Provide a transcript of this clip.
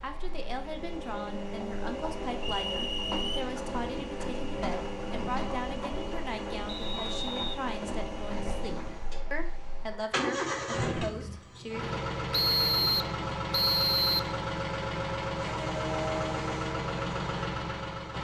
After the ale had been drawn and her uncle's pipe lighted, there was Toddy to be taken to bed and brought down again in her nightgown because she would cry instead of going to sleep. I loved her, I supposed, she repeated.